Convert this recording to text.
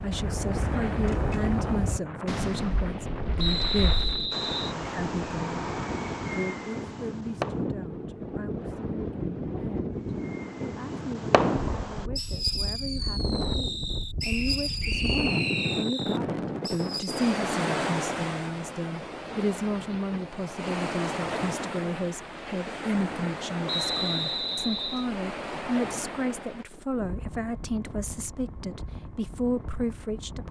I shall satisfy you and myself on certain points, and if I have you gone, there is the least doubt I will see you again. You asked me to have your wishes wherever you happen to be, and you wished this morning, and you got it. Don't deceive yourself, Mr. Lansdowne. It is not among the possibilities that Mr. Gray has had any connection with this crime. This inquiry and the disgrace that would follow if our taint was suspected before proof reached a